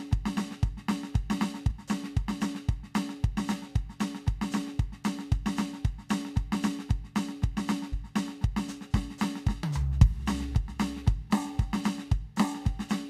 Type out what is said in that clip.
(no speech)